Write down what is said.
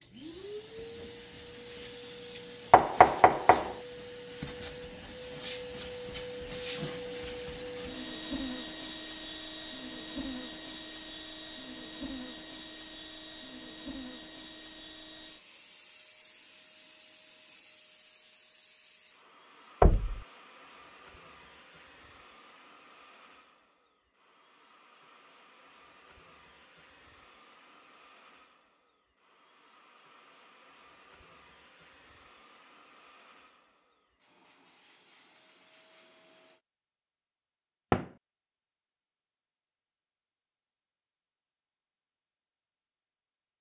(no speech)